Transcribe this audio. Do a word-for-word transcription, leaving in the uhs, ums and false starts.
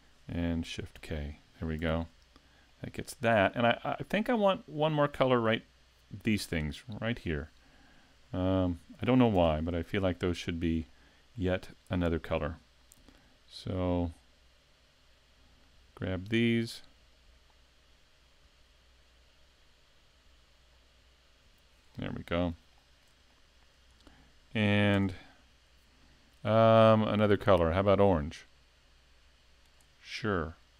and Shift K. There we go. That gets that. And I, I think I want one more color right, these things right here. Um, I don't know why, but I feel like those should be yet another color. So grab these. There we go. And um, another color. How about orange? Sure.